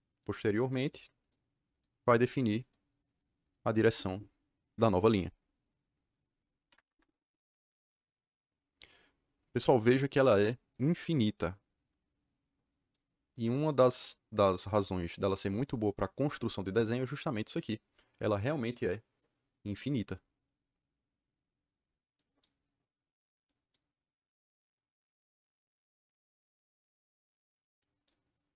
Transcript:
Posteriormente, vai definir a direção da nova linha. Pessoal, veja que ela é infinita. E uma das razões dela ser muito boa para a construção de desenho é justamente isso aqui. Ela realmente é infinita.